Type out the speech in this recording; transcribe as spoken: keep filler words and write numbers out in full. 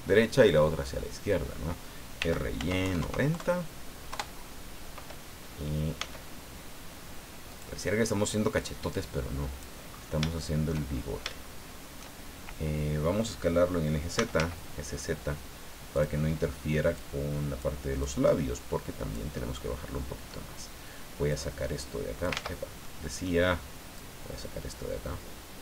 derecha y la otra hacia la izquierda, ¿no? R Y noventa. Y pareciera que estamos haciendo cachetotes, pero no. Estamos haciendo el bigote. Eh, vamos a escalarlo en el eje Z, S Z, para que no interfiera con la parte de los labios, porque también tenemos que bajarlo un poquito más. Voy a sacar esto de acá. Epa, decía, voy a sacar esto de acá.